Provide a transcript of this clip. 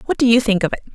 What do you think of it?